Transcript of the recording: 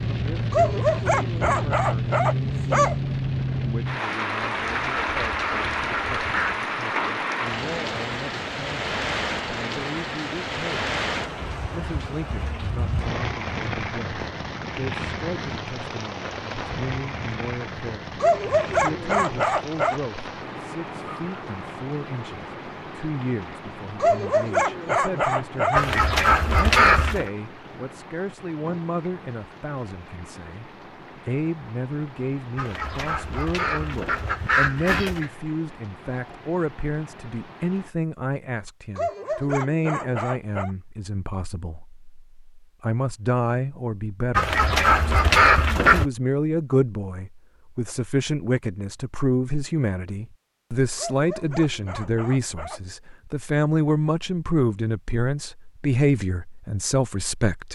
Mrs. Lincoln is not far from Lady Brooke. There is striking testimony of his winning and loyal character. He attained his full growth, 6 feet and 4 inches, 2 years before he came of age. He said to Mr. Henry, "I can say what scarcely one mother in 1,000 can say. Abe never gave me a cross word or look, and never refused in fact or appearance to do anything I asked him. To remain as I am is impossible. I must die or be better." He was merely a good boy, with sufficient wickedness to prove his humanity. This slight addition to their resources, the family were much improved in appearance, behavior, and self-respect.